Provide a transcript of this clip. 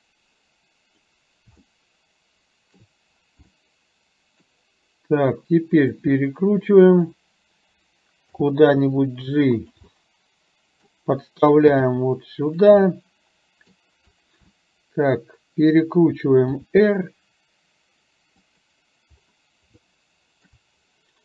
Так, теперь перекручиваем куда-нибудь G. Подставляем вот сюда. Так, перекручиваем R.